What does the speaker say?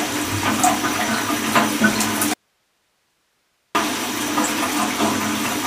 (no speech)